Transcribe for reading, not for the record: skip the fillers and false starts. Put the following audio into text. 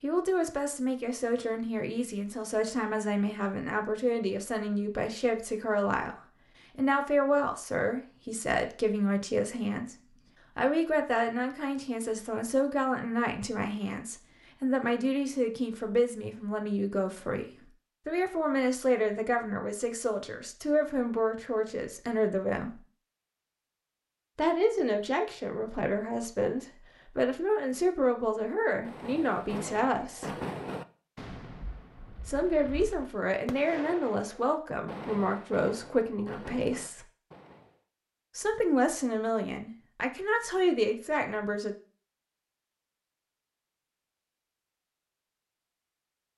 He will do his best to make your sojourn here easy until such time as I may have an opportunity of sending you by ship to Carlisle. And now farewell, sir, he said, giving Ortiz hand. I regret that an unkind chance has thrown so gallant a knight into my hands, and that my duty to the king forbids me from letting you go free. 3 or 4 minutes later, the governor, with 6 soldiers, 2 of whom bore torches, entered the room. That is an objection, replied her husband, but if not insuperable to her, need not be to us. Some good reason for it, and they are none the less welcome, remarked Rose, quickening her pace. Something less than 1 million. I cannot tell you the exact numbers of